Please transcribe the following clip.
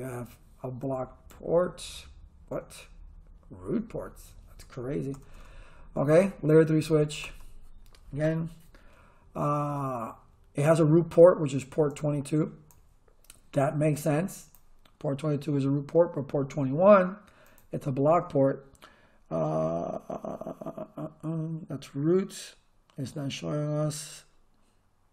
We have a block port. What? Root ports. That's crazy. Okay, layer 3 switch. Again, it has a root port, which is port 22. That makes sense. Port 22 is a root port, but port 21, it's a block port. That's root. It's not showing us.